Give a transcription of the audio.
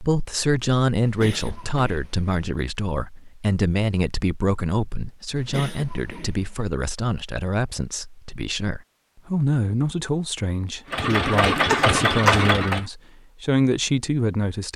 Both Sir John and Rachel tottered to Marjorie's door, and demanding it to be broken open, Sir John entered to be further astonished at her absence, to be sure. "Oh no, not at all strange," she replied with surprising elegance, showing that she too had noticed